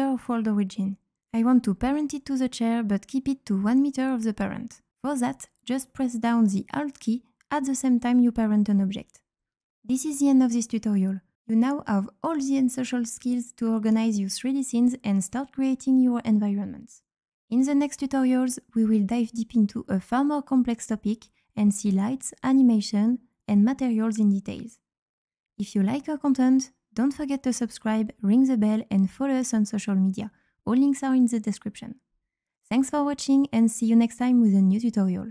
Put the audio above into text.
of all the origin. I want to parent it to the chair but keep it to 1 meter of the parent. For that, just press down the Alt key at the same time you parent an object. This is the end of this tutorial. You now have all the social skills to organize your 3D scenes and start creating your environments. In the next tutorials, we will dive deep into a far more complex topic and see lights, animation, and materials in details. If you like our content, don't forget to subscribe, ring the bell, and follow us on social media. All links are in the description. Thanks for watching and see you next time with a new tutorial.